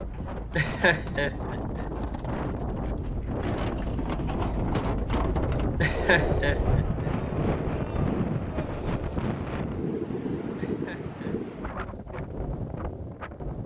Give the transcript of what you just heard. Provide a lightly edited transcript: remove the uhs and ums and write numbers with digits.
(no speech)